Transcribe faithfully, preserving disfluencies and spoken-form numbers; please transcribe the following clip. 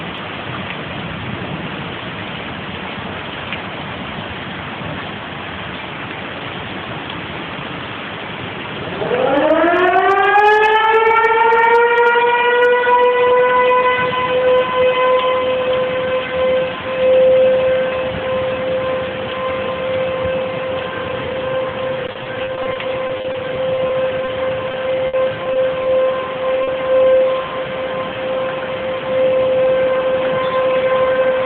(no speech)